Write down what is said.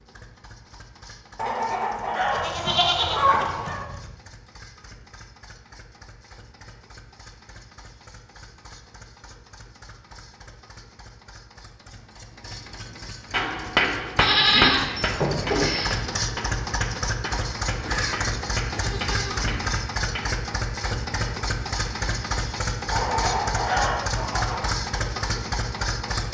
(no speech)